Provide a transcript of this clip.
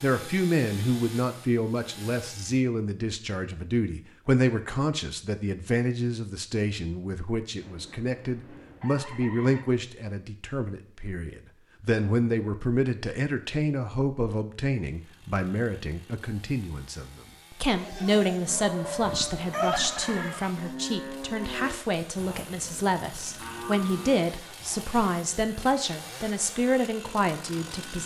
There are few men who would not feel much less zeal in the discharge of a duty when they were conscious that the advantages of the station with which it was connected must be relinquished at a determinate period, than when they were permitted to entertain a hope of obtaining, by meriting, a continuance of them. Kemp, noting the sudden flush that had rushed to and from her cheek, turned halfway to look at Mrs. Levis. When he did, surprise, then pleasure, then a spirit of inquietude took possession.